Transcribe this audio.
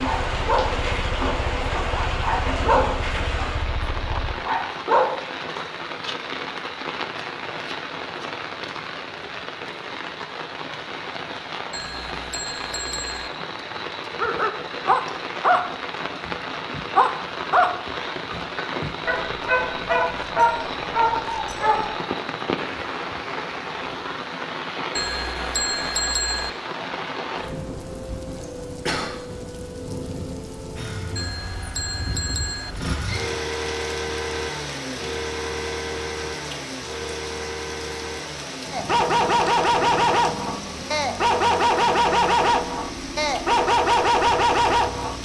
(no speech)